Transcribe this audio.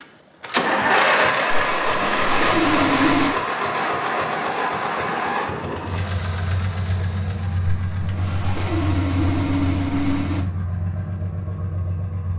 (no speech)